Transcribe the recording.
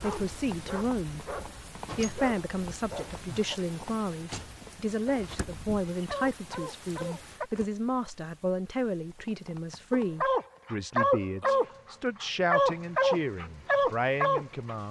They proceed to Rome. The affair becomes the subject of judicial inquiry. It is alleged that the boy was entitled to his freedom because his master had voluntarily treated him as free. Grizzly Beards stood shouting and cheering, praying and commanding.